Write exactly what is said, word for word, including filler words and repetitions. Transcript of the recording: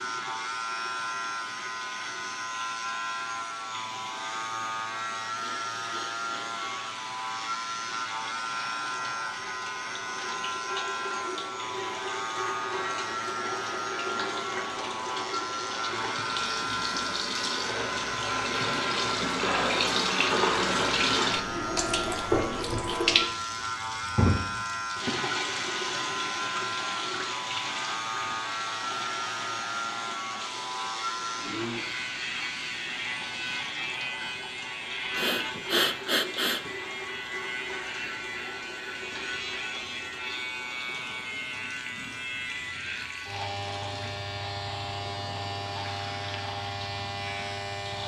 (no speech)